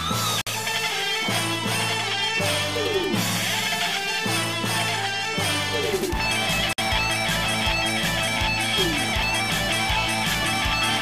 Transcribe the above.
(no speech)